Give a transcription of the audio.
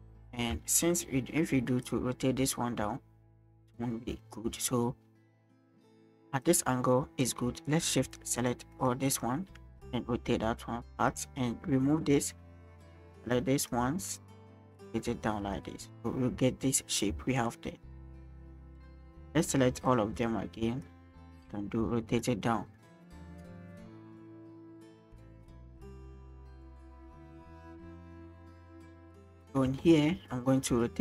and since if you do to rotate this one down, it won't be good. So at this angle is good. Let's shift select all this one and rotate that one part and remove this like this once, get it down like this. So we'll get this shape we have there. Let's select all of them again and do rotate it down. So in here I'm going to rotate